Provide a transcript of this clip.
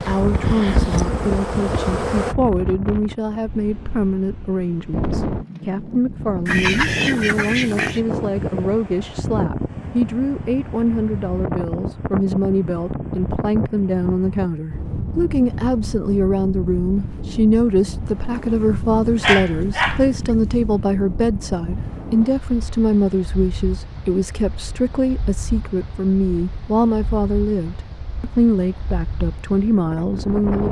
Our consort will take you forwarded when we shall have made permanent arrangements. Captain McFarland released the wheel long enough to give his leg a roguish slap. He drew 8 $100 bills from his money belt and planked them down on the counter. Looking absently around the room, she noticed the packet of her father's letters placed on the table by her bedside. In deference to my mother's wishes, it was kept strictly a secret from me while my father lived. Lake backed up 20 miles among the